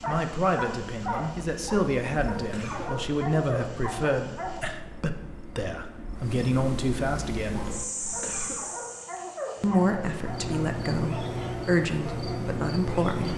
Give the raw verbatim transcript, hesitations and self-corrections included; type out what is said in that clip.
My private opinion is that Sylvia hadn't any, or she would never have preferred... But there, I'm getting on too fast again. More effort to be let go. Urgent, but not imploring.